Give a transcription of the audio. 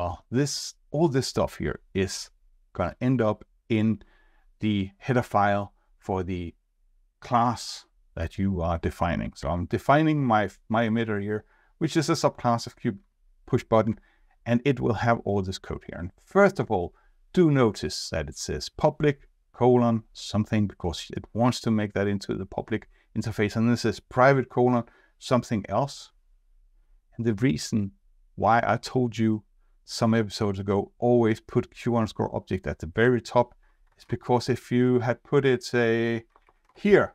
all this stuff here is going to end up in the header file for the class that you are defining. So I'm defining my emitter here, which is a subclass of QPushButton, and it will have all this code here. And first of all, do notice that it says public :something, because it wants to make that into the public interface, and this is private :something else. And the reason why I told you some episodes ago, always put Q_object at the very top, is because if you had put it, say, here,